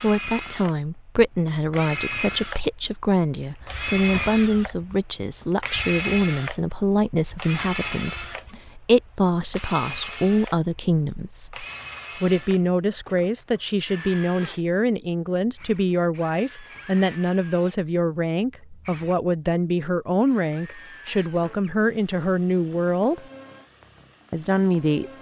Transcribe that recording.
For at that time Britain had arrived at such a pitch of grandeur that an abundance of riches, luxury of ornaments, and a politeness of inhabitants, it far surpassed all other kingdoms. Would it be no disgrace that she should be known here in England to be your wife, and that none of those of your rank, of what would then be her own rank, should welcome her into her new world? It's done me the